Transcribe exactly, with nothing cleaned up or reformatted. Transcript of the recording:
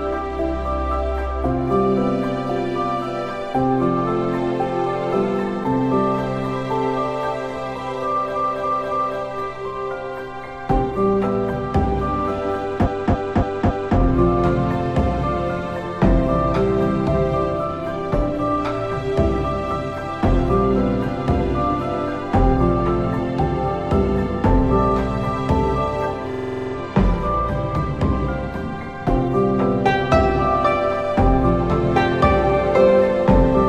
(no speech)